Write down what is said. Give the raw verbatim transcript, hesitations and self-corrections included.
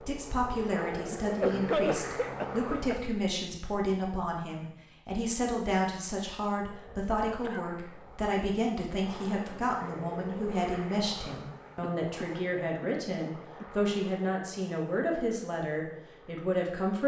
Dick's popularity steadily increased, lucrative commissions poured in upon him, and he settled down to such hard, methodical work that I began to think he had forgotten the woman who had enmeshed him. Known that Tregear had written, though she had not seen a word of his letter, it would have come for